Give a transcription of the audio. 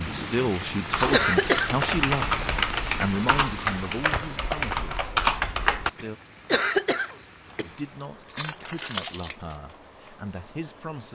Still, she told him how she loved him and reminded him of all his promises. Still, he did not and could not love her, and that his promises